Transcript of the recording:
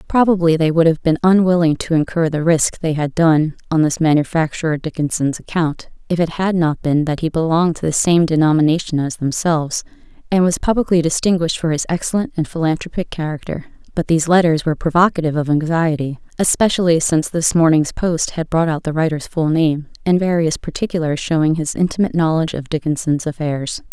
Probably they would have been unwilling to incur the risk they had done on this manufacturer Dickinson's account, if it had not been that he belonged to the same denomination as themselves, and was publicly distinguished for his excellent and philanthropic character. But these letters were provocative of anxiety, especially since this morning's post had brought out the writer's full name, and various particulars showing his intimate knowledge of Dickinson's affairs.